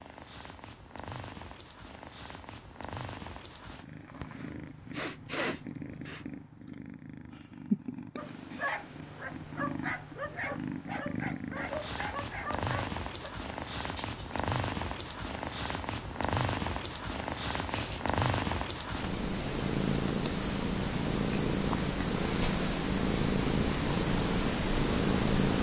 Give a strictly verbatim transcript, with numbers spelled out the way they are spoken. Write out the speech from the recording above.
(no speech)